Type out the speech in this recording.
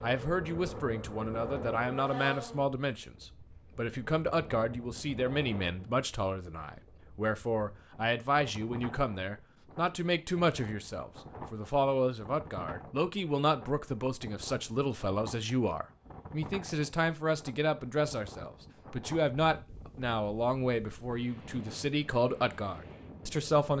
I have heard you whispering to one another that I am not a man of small dimensions, but if you come to Utgard you will see there many men much taller than I. Wherefore I advise you when you come there not to make too much of yourselves, for the followers of Utgard. Loki will not brook the boasting of such little fellows as you are. Methinks it is time for us to get up and dress ourselves, but you have not now a long way before you to the city called Utgard." Cast herself on